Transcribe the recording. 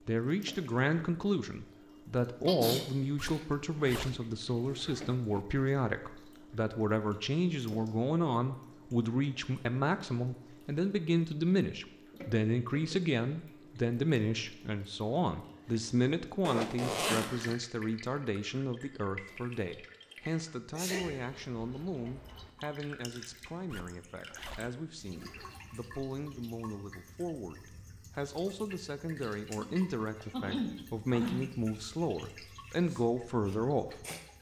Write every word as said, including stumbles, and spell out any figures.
They reached a grand conclusion that all the mutual perturbations of the solar system were periodic, that whatever changes were going on would reach a maximum and then begin to diminish, then increase again, then diminish, and so on. This minute quantity represents the retardation of the Earth per day, hence the tidal reaction on the Moon having as its primary effect, as we've seen, the pulling the Moon a little forward, has also the secondary or indirect effect of making it move slower and go further off.